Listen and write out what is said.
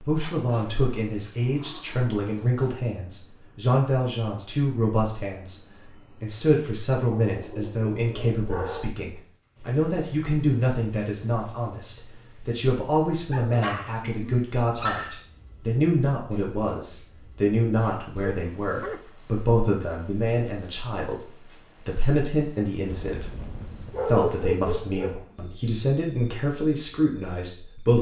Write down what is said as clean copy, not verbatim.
Fauchelevent took in his aged, trembling and wrinkled hands Jean Valjean's two robust hands, and stood for several minutes as though incapable of speaking. "I know that you can do nothing that is not honest, that you have always been a man after the good God's heart." They knew not what it was, they knew not where they were, but both of them, the man and the child, the penitent and the innocent, felt that they must kneel. He descended and carefully scrutinized both